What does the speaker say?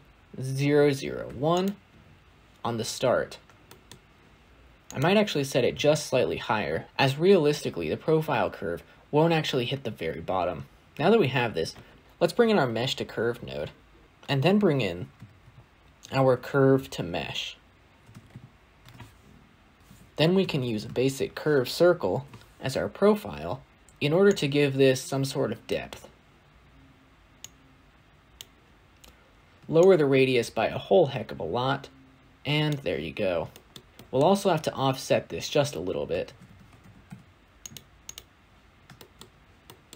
0, 0, 1 on the start. I might actually set it just slightly higher, as realistically the profile curve won't actually hit the very bottom. Now that we have this, let's bring in our mesh to curve node, and then bring in our curve to mesh. Then we can use a basic curve circle as our profile in order to give this some sort of depth. Lower the radius by a whole heck of a lot, and there you go. We'll also have to offset this just a little bit.